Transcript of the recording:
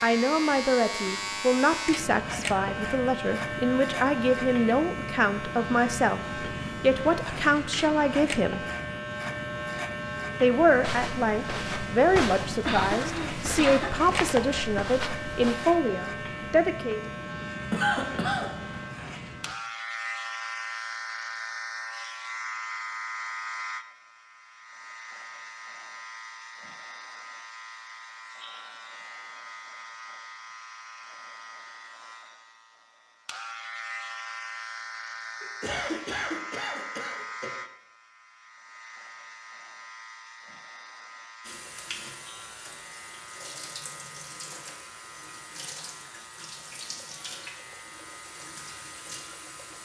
I know my Baretti will not be satisfied with a letter in which I give him no account of myself. Yet what account shall I give him?" They were, at length, very much surprised to see a pompous edition of it in folio, dedicated